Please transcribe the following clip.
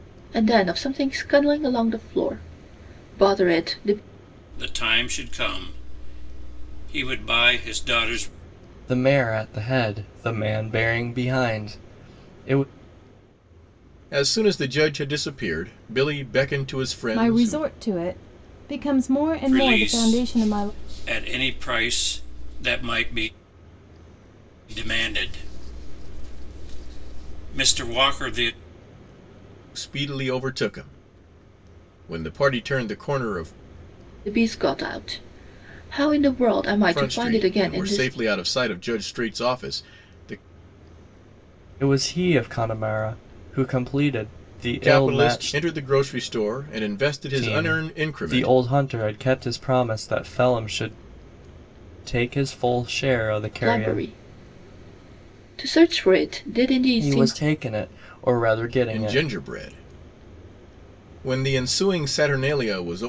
and then of something scuttling along the floor. Bother it, the time should come. He would buy his daughter's... The mare at the head, the man bearing behind. As soon as the judge had disappeared, Billy beckoned to his friends. My resort to it becomes more and more the foundation of my life. At any price that might be demanded. Mr. Walker speedily overtook him. When the party turned the corner of... The beast got out. How in the world am I to find it again? And were safely out of sight of Judge Street's office. It was he of Connemara who completed the capitalist entered the grocery store and invested his unearned increment. The old hunter had kept his promise that Phelim should take his full share of the carry. To search for it did indeed seem... He was taking it, or rather getting it. Gingerbread. When the ensuing Saturnalia was